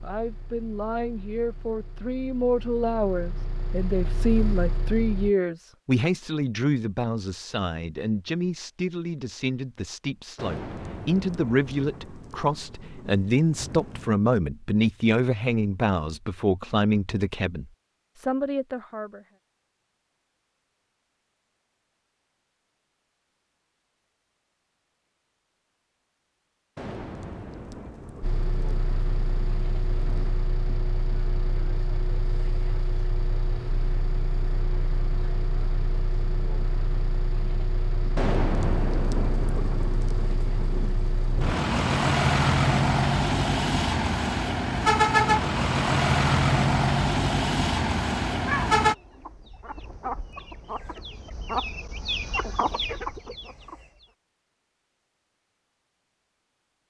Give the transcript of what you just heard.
I've been lying here for 3 mortal hours, and they've seemed like 3 years. We hastily drew the boughs aside, and Jimmy steadily descended the steep slope, entered the rivulet, crossed, and then stopped for a moment beneath the overhanging boughs before climbing to the cabin. Somebody at the harbor has...